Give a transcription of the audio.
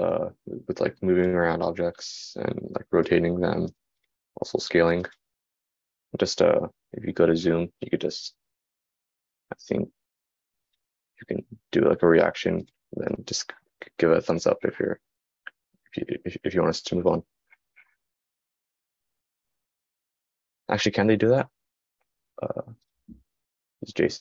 with like moving around objects and like rotating them, also scaling. Just if you go to zoom, you could just, I think you can do like a reaction, and then just give it a thumbs up if you want us to move on. Actually, can they do that? Is Jason?